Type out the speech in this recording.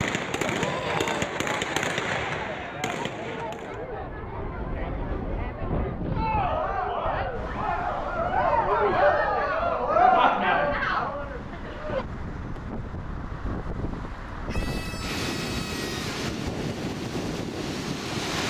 (no speech)